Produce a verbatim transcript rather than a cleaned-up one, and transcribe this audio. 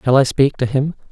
Shall I speak to him?